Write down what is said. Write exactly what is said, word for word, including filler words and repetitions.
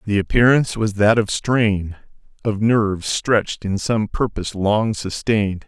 The appearance was that of strain, of nerves stretched in some purpose long sustained.